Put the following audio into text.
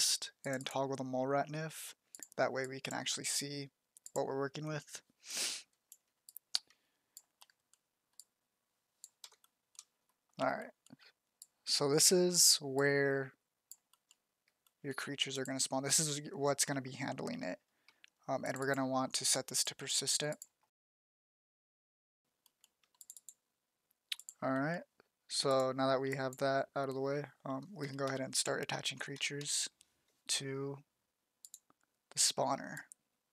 list and toggle the MoleRat_NIF. That way we can actually see what we're working with. Alright, so this is where your creatures are going to spawn. This is what's going to be handling it. And we're going to want to set this to persistent. Alright, so now that we have that out of the way, we can go ahead and start attaching creatures to the spawner.